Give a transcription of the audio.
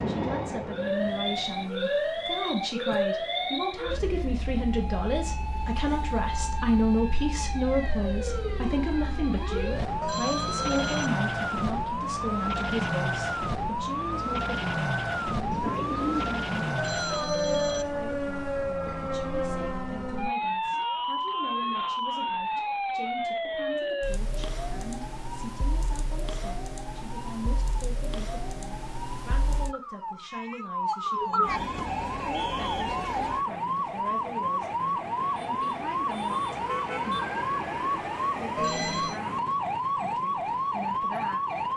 She glanced up at him and her eyes shining. "Dad," she cried, "you won't have to give me $300. I cannot rest. I know no peace, no repose. I think of nothing but you." While the sphere came out, he could not keep the scorn out of his voice. But June was more forgiving. With shining eyes as she commented, "Better to tell a friend if there ever was any." And behind them walked the green and brown country, and after that